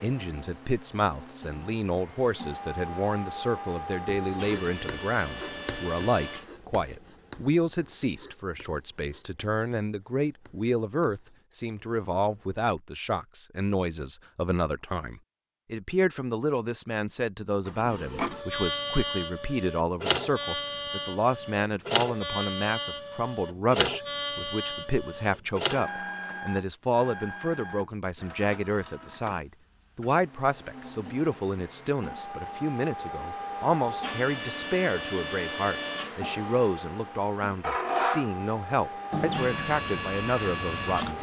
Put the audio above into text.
Engines at pits' mouths and lean old horses that had worn the circle of their daily labor into the ground were alike quiet. Wheels had ceased for a short space to turn, and the great wheel of earth seemed to revolve without the shocks and noises of another time. It appeared from the little this man said to those about him, which was quickly repeated all over the circle, that the lost man had fallen upon a mass of crumbled rubbish with which the pit was half choked up, and that his fall had been further broken by some jagged earth at the side. The wide prospect, so beautiful in its stillness but a few minutes ago, almost carried despair to her brave heart as she rose and looked all round her, seeing no help. Her eyes were attracted by another of those rotten